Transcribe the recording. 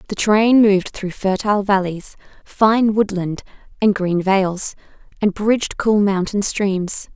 The train moved through fertile valleys, fine woodland, and green vales, and bridged cool mountain streams.